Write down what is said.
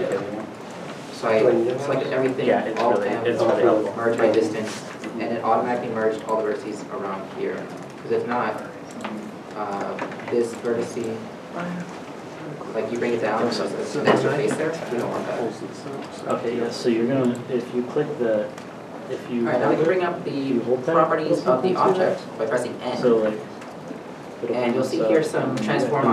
So I selected everything, all tabs, merge by distance, and it automatically merged all the vertices around here. Because if not, this vertice, like you bring it down, there's an extra face there. We don't want that. Okay, yeah. So you're gonna, if you click the, if you. All right, now we can bring up the properties of the object by pressing N. So like, and you'll see here some transform